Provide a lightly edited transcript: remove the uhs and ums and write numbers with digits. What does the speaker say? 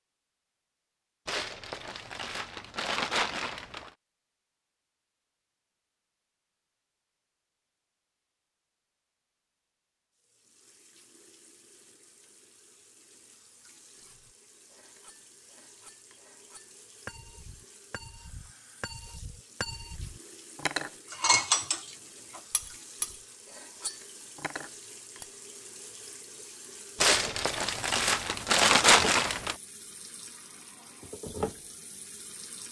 (no speech)